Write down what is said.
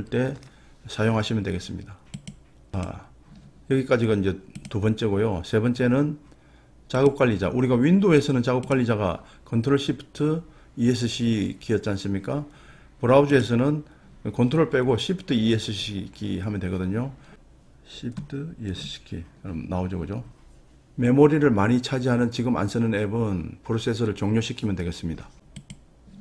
때 사용하시면 되겠습니다. 여기까지가 이제 두 번째고요. 세 번째는 작업관리자. 우리가 윈도우에서는 작업관리자가 컨트롤 시프트 ESC 키였지 않습니까? 브라우저에서는 컨트롤 빼고 시프트 ESC 키 하면 되거든요. 시프트 ESC 키 그럼 나오죠, 그죠? 메모리를 많이 차지하는 지금 안 쓰는 앱은 프로세서를 종료시키면 되겠습니다.